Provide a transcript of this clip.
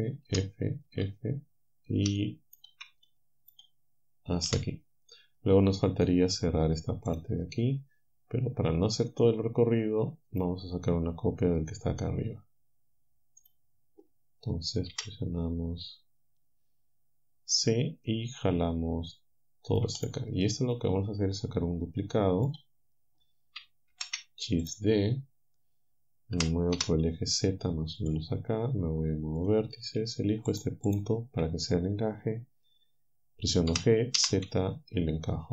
F y hasta aquí. Luego nos faltaría cerrar esta parte de aquí, pero para no hacer todo el recorrido vamos a sacar una copia del que está acá arriba. Entonces presionamos C y jalamos todo esto acá. Y esto lo que vamos a hacer es sacar un duplicado. Shift D. Me muevo por el eje Z más o menos acá. Me voy a modo vértices. Elijo este punto para que sea el encaje. Presiono G, Z y le encajo.